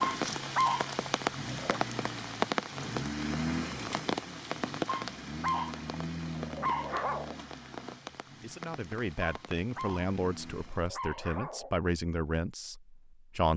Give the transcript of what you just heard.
Is it not a very bad thing for landlords to oppress their tenants by raising their rents? John